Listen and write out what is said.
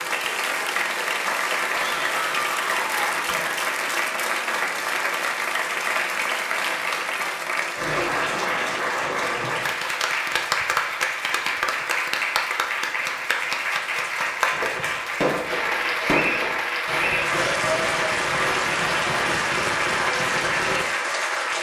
(no speech)